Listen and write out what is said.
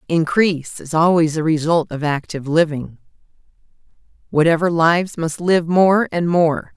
increase is always a result of active living. Whatever lives must live more and more.